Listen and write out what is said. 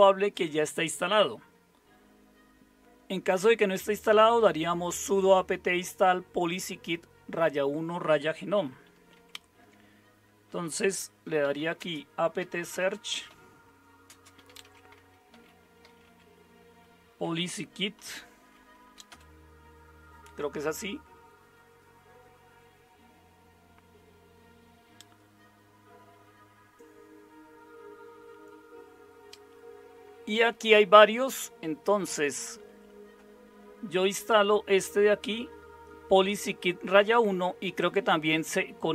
probable que ya está instalado. En caso de que no esté instalado, daríamos sudo apt install policykit -1-genome. Entonces le daría aquí apt search policykit, creo que es así. Y aquí hay varios, entonces yo instalo este de aquí, policykit -1, y creo que también con